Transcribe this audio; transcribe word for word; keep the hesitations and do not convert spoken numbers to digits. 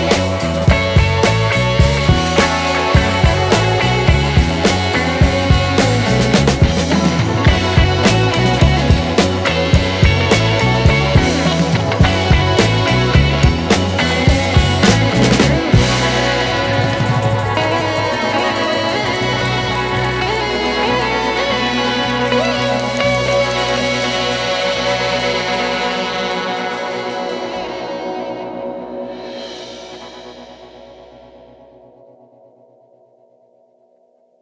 (no speech)